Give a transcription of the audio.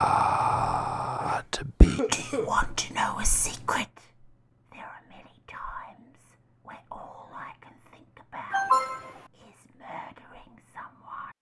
to be. Do you want to know a secret? There are many times where all I can think about is murdering someone.